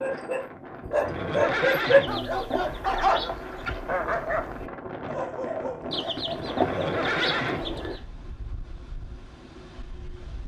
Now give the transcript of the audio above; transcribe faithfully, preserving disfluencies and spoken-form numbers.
(no speech)